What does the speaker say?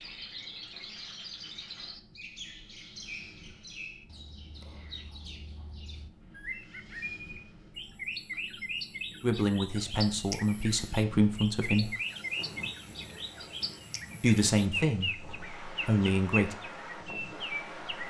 Scribbling with his pencil on a piece of paper in front of him. Do the same thing, only in greater.